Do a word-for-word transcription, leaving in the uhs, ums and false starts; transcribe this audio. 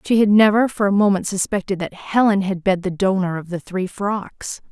She had never for a moment suspected that Helen had been the donor of the three frocks.